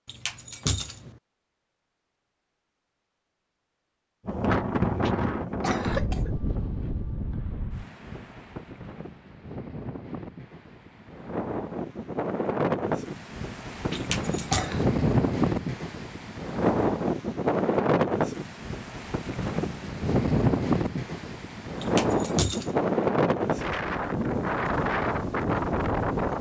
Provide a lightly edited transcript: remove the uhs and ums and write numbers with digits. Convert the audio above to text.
(no speech)